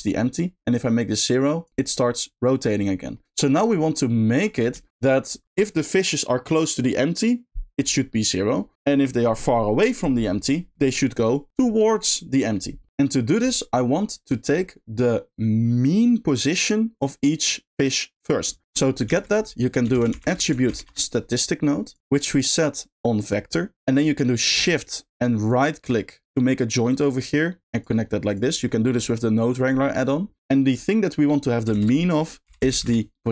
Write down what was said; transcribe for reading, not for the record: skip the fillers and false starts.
the empty. And if I make this 0, it starts rotating again. So now we want to make it that if the fishes are close to the empty, it should be 0. And if they are far away from the empty, they should go towards the empty. And to do this, I want to take the mean position of each fish first. So to get that, you can do an attribute statistic node, which we set on vector. And then you can do shift and right click to make a joint over here and connect that like this. You can do this with the node wrangler add-on. And the thing that we want to have the mean of is the